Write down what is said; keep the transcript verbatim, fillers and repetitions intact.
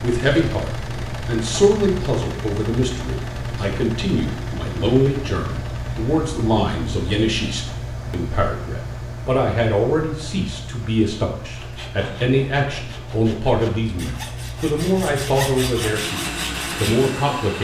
With heavy heart and sorely puzzled over the mystery, I continue my lonely journey towards the mines of Yenishisk in Paragraph. But I had already ceased to be astonished at any action on the part of these men, for the more I thought over their fears, the more complicated